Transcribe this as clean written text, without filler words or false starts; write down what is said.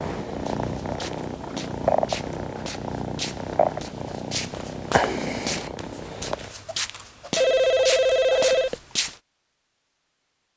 (no speech)